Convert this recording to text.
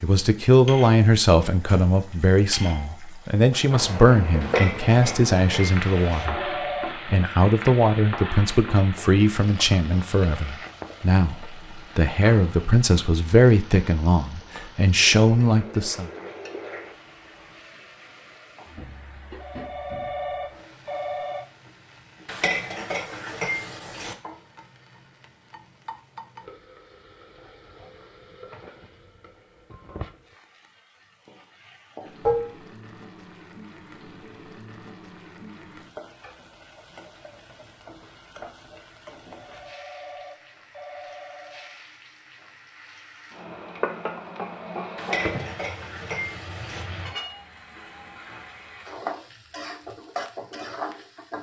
It was to kill the lion herself and cut him up very small, and then she must burn him and cast his ashes into the water, and out of the water the prince would come free from enchantment forever. Now the hair of the princess was very thick and long, and shone like the sun.